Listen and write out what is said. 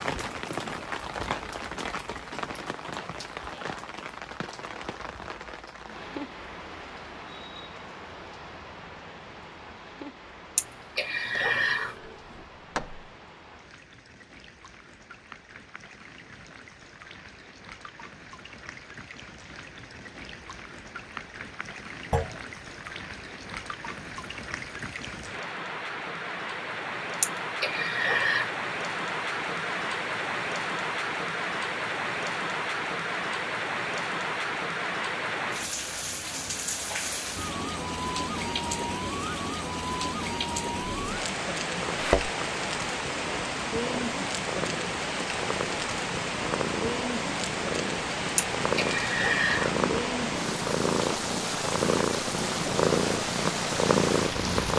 (no speech)